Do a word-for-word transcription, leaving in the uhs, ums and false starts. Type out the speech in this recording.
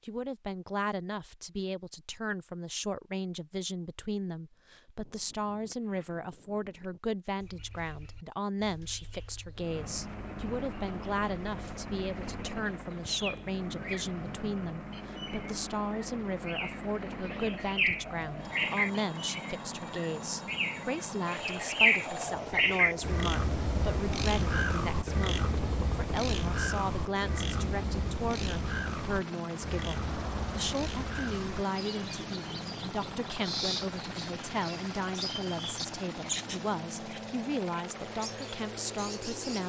He would have been glad enough to be able to turn from the short range of vision between them, but the stars and river afforded her good vantage ground, and on them she fixed her gaze. He would have been glad enough to be able to turn from the short range of vision between them, but the stars and river afforded her good vantage ground, and on them she fixed her gaze. Grace laughed in spite of herself at Nora's remark, but regretted it the next moment, for Eleanor saw the glances directed toward her and heard Nora's giggle. The short afternoon glided into evening, and Doctor Kemp went over to the hotel and dined at the Levices' table. He was, he realized that Doctor Kemp's strong personality